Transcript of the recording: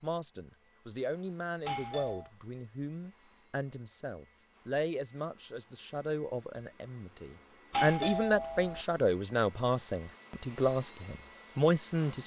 Marston was the only man in the world between whom and himself lay as much as the shadow of an enmity. And even that faint shadow was now passing. He glanced at him, moistened his